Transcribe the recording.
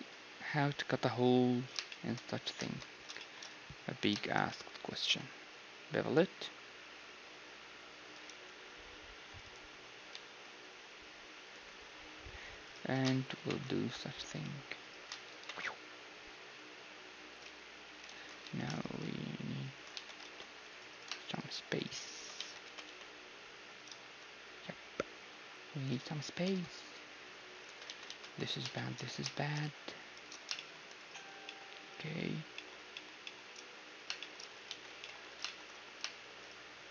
how to cut a hole in such thing. A big asked question. Bevel it. And we'll do such thing. Now we need some space. Yep, we need some space. This is bad, this is bad. Okay.